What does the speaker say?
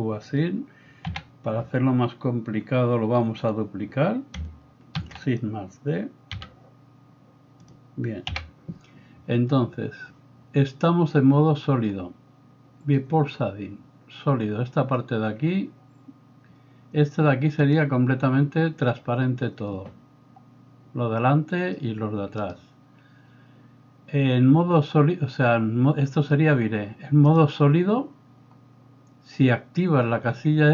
así. Para hacerlo más complicado lo vamos a duplicar. Shift más D. Bien. Entonces, estamos en modo sólido. Viewport shading. Sólido. Esta parte de aquí. Este de aquí sería completamente transparente todo. Lo de delante y los de atrás. En modo sólido, o sea, esto sería viré. En modo sólido, si activas la casilla